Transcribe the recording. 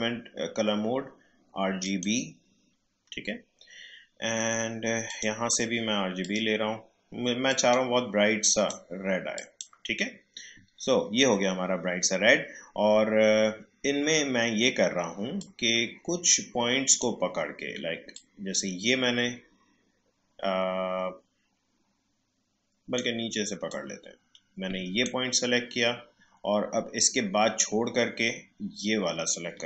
Colour mode RGB, ठीक है। And यहाँ से भी मैं RGB ले रहा हूँ, मैं चाह रहा हूँ बहुत ब्राइट सा रेड आए, ठीक है। सो ये हो गया हमारा ब्राइट सा रेड। और इनमें मैं ये कर रहा हूँ कि कुछ पॉइंट्स को पकड़ के, लाइक जैसे ये मैंने बल्कि नीचे से पकड़ लेते हैं, मैंने ये पॉइंट सेलेक्ट किया और अब इसके बाद छोड़ करके ये वाला सेलेक्ट